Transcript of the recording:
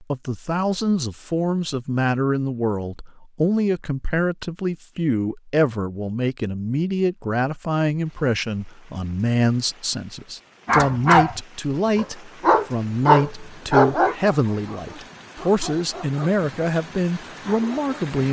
Of the thousands of forms of matter in the world, only a comparatively few ever will make an immediate gratifying impression on man's senses. From night to light, from light to heavenly light. Horses in America have been remarkably